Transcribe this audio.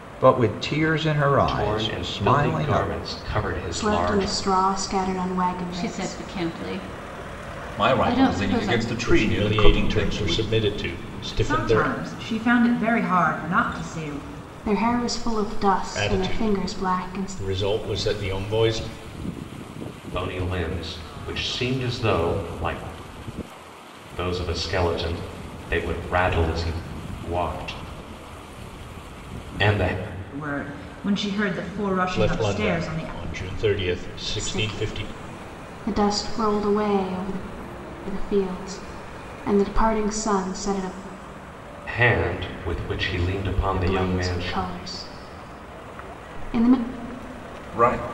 but with tears in her eyes, and smiling garments covered his lard. Slept in a straw scattered on wagon beds. She said mechanically. My rifle was leaning against the tree near the cooking things were submitted to. Sometimes she found it very hard not to see. Their hair was full of dust and their fingers black. And the result was that the envoys, bony limbs, which seemed as though, like those of a skeleton, they would rattle as he walked. And they were when she heard the four rushing upstairs on June 30th, 1650. The dust rolled away over the fields, and the departing sun set it up. Hand with which he leaned upon the young man's colors. In the right.